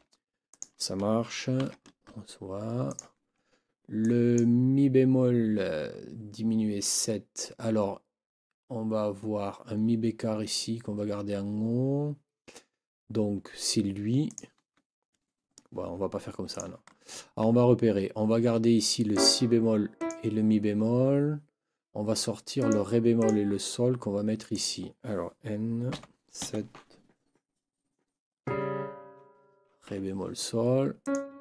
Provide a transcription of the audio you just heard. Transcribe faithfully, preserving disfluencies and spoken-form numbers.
Ça marche. On se voit. Le mi bémol euh, diminué sept. Alors, on va avoir un mi bécard ici qu'on va garder en haut. Donc, c'est lui. Bon, on va pas faire comme ça, non. Alors, on va repérer. On va garder ici le si bémol et le mi bémol. On va sortir le ré bémol et le sol qu'on va mettre ici. Alors, N, sept, ré bémol, sol.